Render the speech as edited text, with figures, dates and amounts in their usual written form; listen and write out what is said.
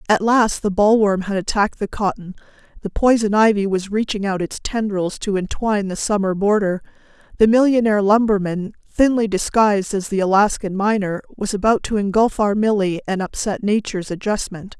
At last the bollworm had attacked the cotton. The poison ivy was reaching out its tendrils to entwine the summer border. The millionaire lumberman, thinly disguised as the Alaskan miner, was about to engulf our Millie and upset nature's adjustment.